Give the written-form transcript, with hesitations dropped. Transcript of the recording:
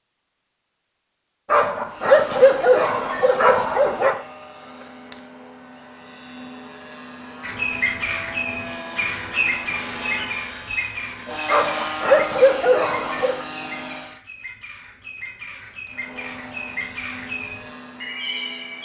(no speech)